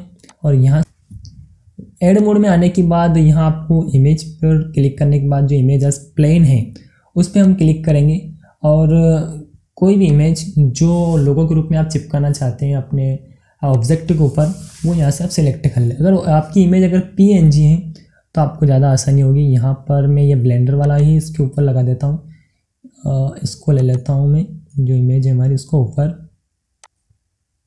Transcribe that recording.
और यहाँ add mode में आने के बाद यहाँ आपको इमेज पर क्लिक करने के बाद जो इमेज प्लेन है उस पर हम क्लिक करेंगे और कोई भी इमेज जो लोगो के रूप में आप चिपकाना चाहते हैं अपने ऑब्जेक्ट के ऊपर वो यहाँ से आप सिलेक्ट कर लें। अगर आपकी इमेज अगर PNG है तो आपको ज़्यादा आसानी होगी। यहाँ पर मैं ये ब्लेंडर वाला ही इसके ऊपर लगा देता हूँ। इसको ले लेता हूँ मैं, जो इमेज है हमारी इसको ऊपर